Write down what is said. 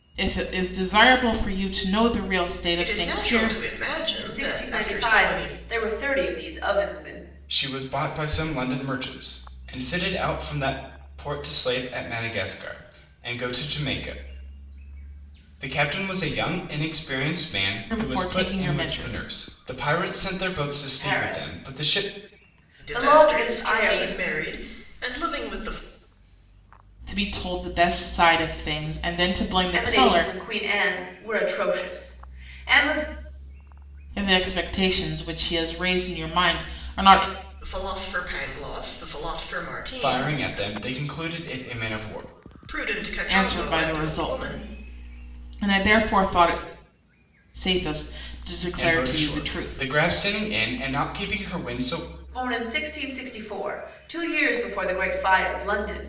if it is desirable for you to know the real state of things here. It is natural to imagine. In 1695, there were 30 of these ovens in. She was bought by some London merchants and fitted out from that port to slave at Madagascar and go to Jamaica. The captain was a young, inexperienced man who was put in with the nurse. The pirates sent their boats to steal with them, but the ship... The Maltons are married and living with the... To be told the best side of things, and then to blame the teller... from Queen Anne were atrocious. Anne was... And the expectations which he has raised in your mind are not... The philosopher Pangloss, the philosopher Martine... Firing at them, they concluded it a man of war. Prudent Cacao answered by the result. And I therefore thought it safest to declare to you the truth. The Graf standing in and not keeping her wind so... Born in 1664, 2 years before the Great Fire of London.